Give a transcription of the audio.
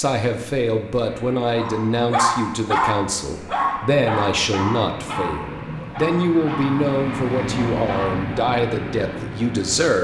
I have failed, but when I denounce you to the council, then I shall not fail. Then you will be known for what you are and die the death that you deserve.